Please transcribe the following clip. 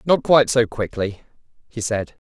"Not quite so quickly," he said.